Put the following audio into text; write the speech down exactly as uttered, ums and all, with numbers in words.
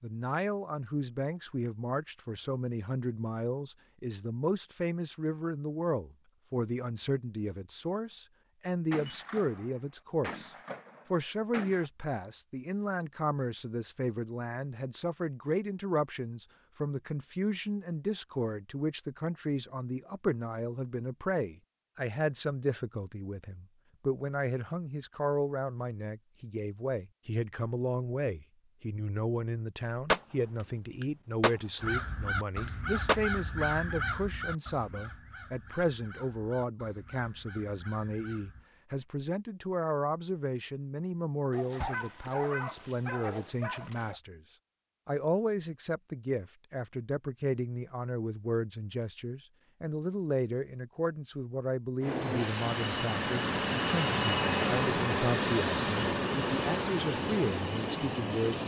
The Nile, on whose banks we have marched for so many hundred miles, is the most famous river in the world for the uncertainty of its source and the obscurity of its course. For several years past, the inland commerce of this favored land had suffered great interruptions from the confusion and discord to which the countries on the upper Nile have been a prey. I had some difficulty with him, but when I had hung his coral round my neck, he gave way. He had come a long way. He knew no one in the town. He had nothing to eat, nowhere to sleep, no money. This famous land of Kush and Saba, at present overawed by the camps of the Osmanli, has presented to our observation many memorials of the power and splendor of its ancient masters. I always accept the gift after deprecating the honor with words and gestures, and a little later, in accordance with what I believe to be the modern practice, I turn to people, kind of impropriation, with the actors are freer than speaking words